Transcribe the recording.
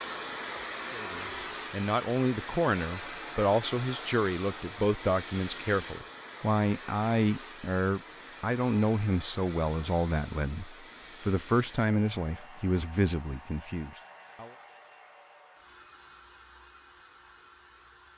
And not only the coroner, but also his jury looked at both documents carefully. Why, I don't know him so well as all that, Letty. For the first time in his life, he was visibly confused.